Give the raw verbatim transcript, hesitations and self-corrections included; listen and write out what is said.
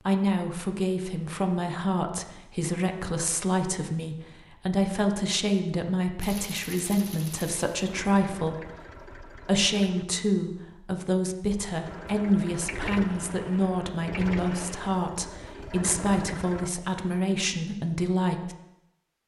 I now forgave him from my heart his reckless slight of me, and I felt ashamed at my pettish resentment of such a trifle. Ashamed, too, of those bitter, envious pangs that gnawed my inmost heart, in spite of all this admiration and delight.